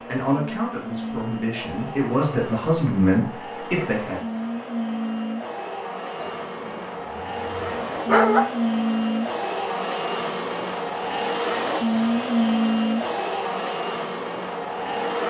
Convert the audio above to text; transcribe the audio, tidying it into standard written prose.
And on account of this prohibition, it was that the husbandmen, if they had